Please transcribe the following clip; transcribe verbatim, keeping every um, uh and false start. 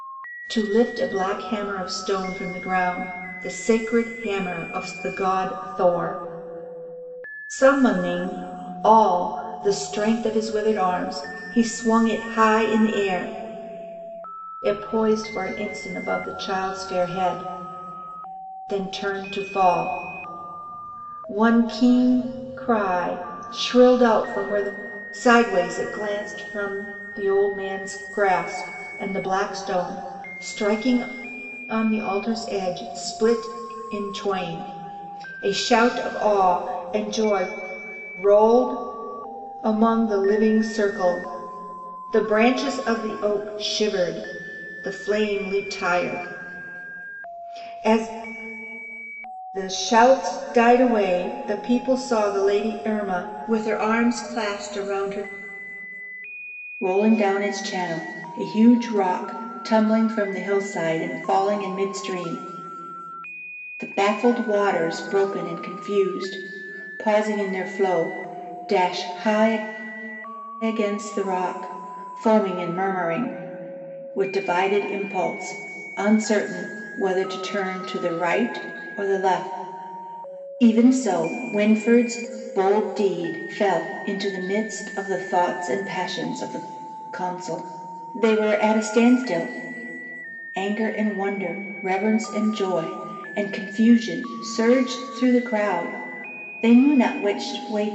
To lift a black hammer of stone from the ground, the sacred hammer of the god Thor. Summoning all the strength of his withered arms, he swung it high in the air. It poised for an instant above the child's fair head, then turned to fall. One keen cry shrilled out from where the sideways it glanced from the old man's grasp, and the black stone, striking on the altar's edge, split in twain. A shout of awe and joy rolled among the living circle. The branches of the oak shivered. The flame leaped higher. As the shouts died away, the people saw the Lady Irma with her arms clasped around her, rolling down its channel, a huge rock tumbling from the hillside and falling in midstream. The baffled waters, broken and confused, pausing in their flow, dash high against the rock, foaming and murmuring, with divided impulse, uncertain whether to turn to the right or the left. Even so, Winford's bold deed fell into the midst of the thoughts and passions of the council. They were at a standstill. Anger and wonder, reverence and joy, and confusion surged through the crowd. They knew not which way